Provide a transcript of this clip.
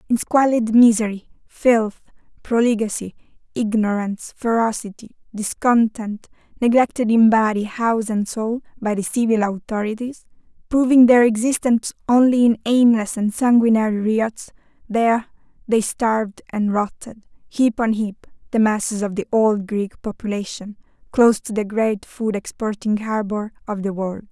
in squalid misery, filth, profligacy, ignorance, ferocity, discontent, neglected in body, house, and soul by the civil authorities, proving their existence only in aimless and sanguinary riots, there they starved and rotted, heap on heap, the masses of the old Greek population, close to the great food-exporting harbor of the world.